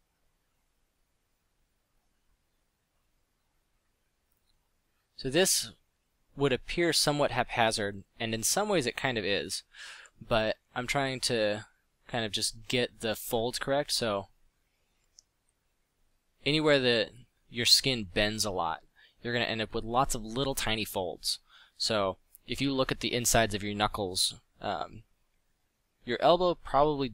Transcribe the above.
So this would appear somewhat haphazard, and in some ways it kind of is, but I'm trying to kind of just get the folds correct. So anywhere that your skin bends a lot, you're going to end up with lots of little tiny folds. So if you look at the insides of your knuckles, your elbow probably